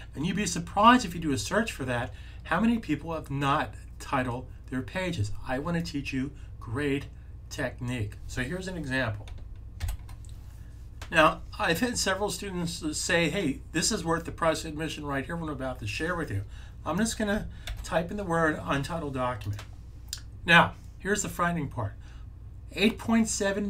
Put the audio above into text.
And you'd be surprised if you do a search for that, how many people have not titled their pages. I want to teach you great technique. So here's an example. Now, I've had several students say, hey, this is worth the price of admission right here, what I'm about to share with you. I'm just going to type in the word untitled document. Now, here's the frightening part. 8.7